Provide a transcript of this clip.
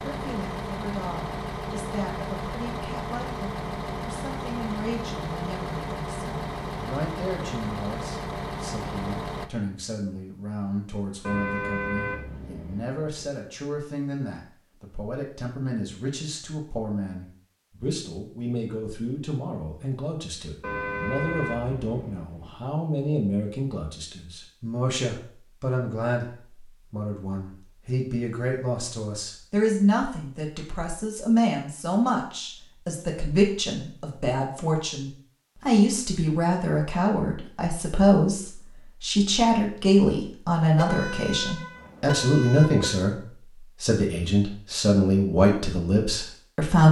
looking at the dog is that of a pretty cat-like looking, or something enraging or yelling. Right there, Jimmy Horse, said he, turning suddenly round towards one of the company. You never said a truer thing than that. The poetic temperament is riches to a poor man. Bristol we may go through tomorrow, and Gloucester. Mother of I don't know how many American Gloucesters. Moshe, but I'm glad, muttered one. He'd be a great loss to us. There is nothing that depresses a man so much as the conviction of bad fortune. I used to be rather a coward, I suppose. She chattered gaily on another occasion. Absolutely nothing, sir, said the agent, suddenly white to the lips. Found